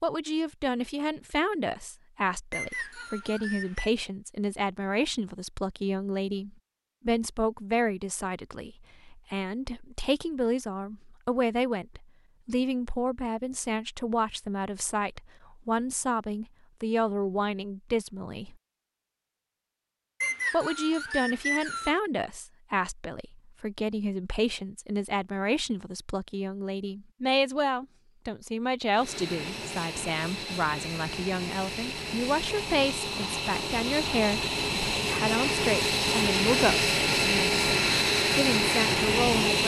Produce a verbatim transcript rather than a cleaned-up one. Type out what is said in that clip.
What would you have done if you hadn't found us?" asked Billy, forgetting his impatience in his admiration for this plucky young lady. Ben spoke very decidedly, and, taking Billy's arm, away they went, leaving poor Bab and Sanch to watch them out of sight, one sobbing, the other whining dismally. "What would you have done if you hadn't found us?" asked Billy, forgetting his impatience in his admiration for this plucky young lady. "May as well. Don't see much else to do," sighed Sam, rising like a young elephant. "You wash your face and spat down your hair, and put your hat on straight, and then we'll go," giving Sanch a roll in the